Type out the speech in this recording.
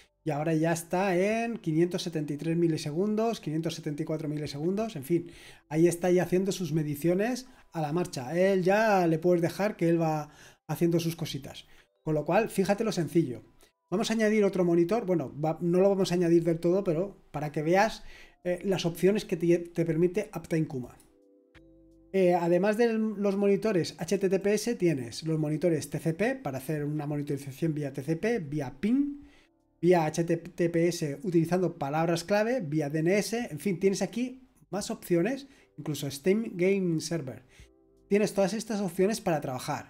y ahora ya está en 573 milisegundos, 574 milisegundos, en fin, ahí está ya haciendo sus mediciones a la marcha. Él ya le puedes dejar que él va haciendo sus cositas, con lo cual fíjate lo sencillo. Vamos a añadir otro monitor, bueno, no lo vamos a añadir del todo, pero para que veas las opciones que te permite Uptime Kuma. Además de los monitores HTTPS, tienes los monitores TCP para hacer una monitorización vía TCP, vía PIN, vía HTTPS utilizando palabras clave, vía DNS, en fin, tienes aquí más opciones, incluso Steam Game Server. Tienes todas estas opciones para trabajar.